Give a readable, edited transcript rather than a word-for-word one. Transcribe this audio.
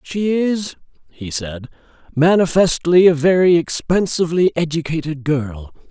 "She is," he said, "manifestly a very expensively educated girl.